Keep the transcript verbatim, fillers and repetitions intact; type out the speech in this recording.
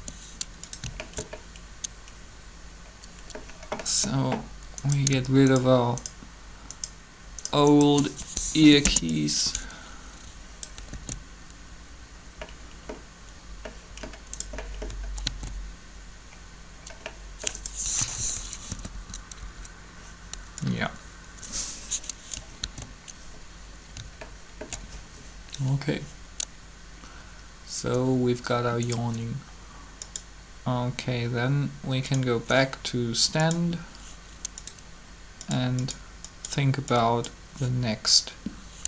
So we get rid of our old ear keys. Yeah. Okay. So we've got our yawning. Okay, then we can go back to stand and think about the next